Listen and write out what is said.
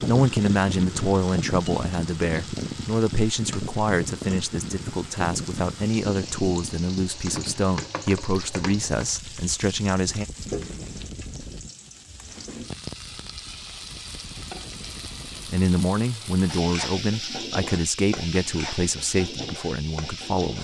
No one can imagine the toil and trouble I had to bear, nor the patience required to finish this difficult task without any other tools than a loose piece of stone. He approached the recess, and stretching out his hand, and in the morning, when the door was open, I could escape and get to a place of safety before anyone could follow me.